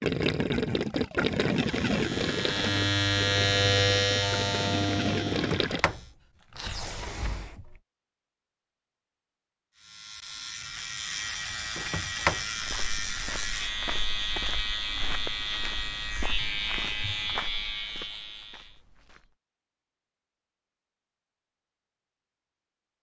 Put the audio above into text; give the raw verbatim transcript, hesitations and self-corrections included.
(no speech)